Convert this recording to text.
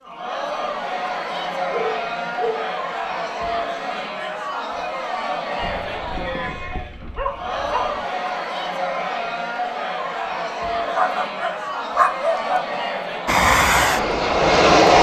(no speech)